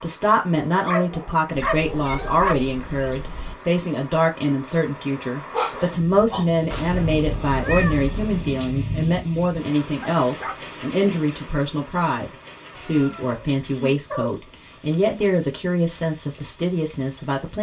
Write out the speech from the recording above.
To stop meant not only to pocket a great loss already incurred, facing a dark and uncertain future, but to most men animated by ordinary human feelings, it meant more than anything else, an injury to personal pride, suit or a fancy waistcoat, and yet there is a curious sense of fastidiousness about the